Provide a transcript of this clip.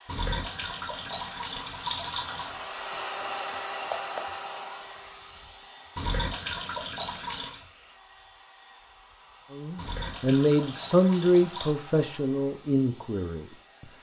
And made sundry professional inquiries.